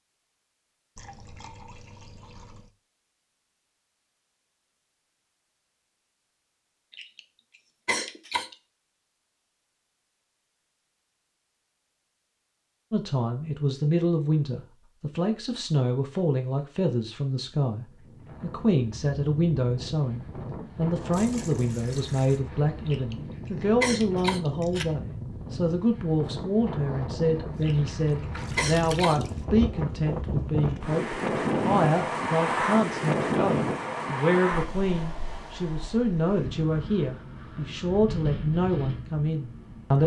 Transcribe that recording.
At the time, it was the middle of winter. The flakes of snow were falling like feathers from the sky. The queen sat at a window sewing, and the frame of the window was made of black ebony. The girl was alone the whole day, so the good dwarf warned her and said, then he said, "Thou wife, be content with being pope. Higher thou canst not go. Beware of the queen. She will soon know that you are here. Be sure to let no one come in."